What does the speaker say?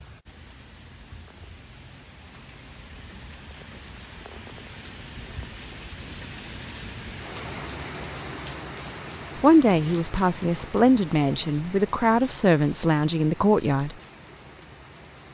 One day he was passing a splendid mansion with a crowd of servants lounging in the courtyard.